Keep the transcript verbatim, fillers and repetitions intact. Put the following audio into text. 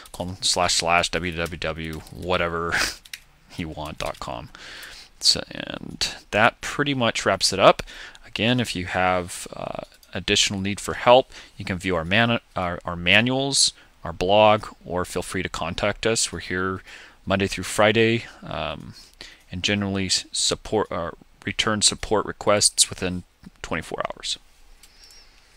colon slash slash www whatever you want dot com. So, and that pretty much wraps it up. Again, if you have uh, additional need for help, you can view our, man our, our manuals, our blog, or feel free to contact us. We're here Monday through Friday, um, and generally support uh, return support requests within twenty-four hours.